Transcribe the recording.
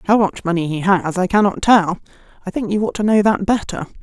How much money he has, I cannot tell. I think you ought to know that better.